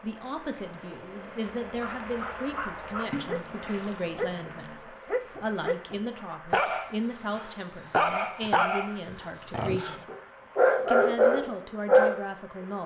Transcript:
The opposite view is that there have been frequent connections between the great land masses, alike in the tropics, in the South Temperate Zone, and in the Antarctic region. It can add little to our geographical knowledge